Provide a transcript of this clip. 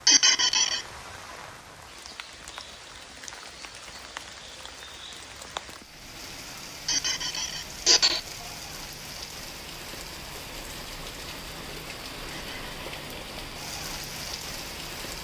(no speech)